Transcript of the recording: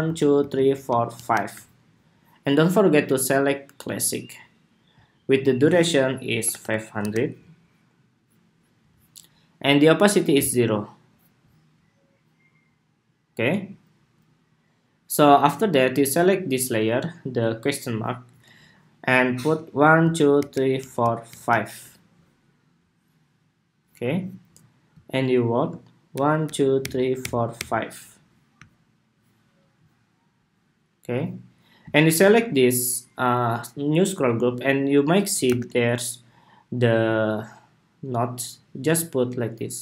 1, 2, 3, 4, 5. And don't forget to select classic with the duration is 500 and the opacity is 0. Okay, so after that you select this layer, the question mark, and put 1, 2, 3, 4, 5. Okay, and you work 1, 2, 3, 4, 5. Okay, and you select this new scroll group, and you might see there's the nodes. Just put like this.